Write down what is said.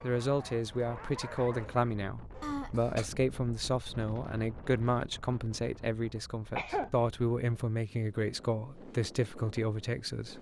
The result is we are pretty cold and clammy now, but escape from the soft snow and a good march compensate every discomfort. Thought we were in for making a great score. This difficulty overtakes us.